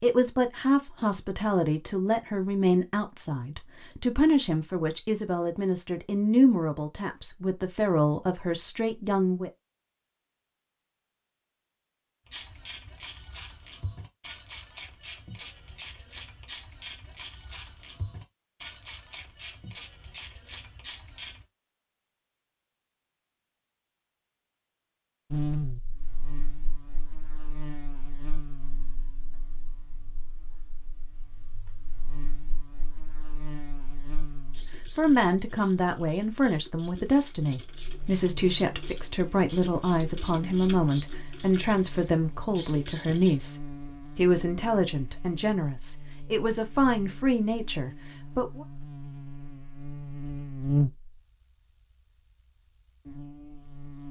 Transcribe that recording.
It was but half hospitality to let her remain outside, to punish him for which Isabel administered innumerable taps with the ferule of her straight young whip. For a man to come that way and furnish them with a destiny. Mrs. Touchett fixed her bright little eyes upon him a moment, and transferred them coldly to her niece. He was intelligent and generous. It was a fine, free nature, but